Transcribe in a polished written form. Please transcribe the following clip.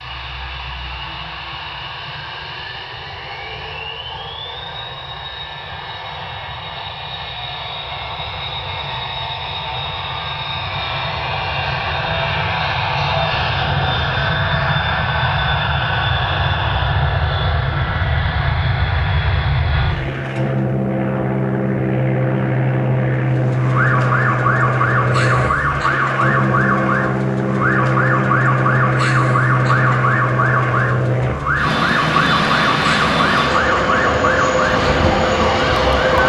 (no speech)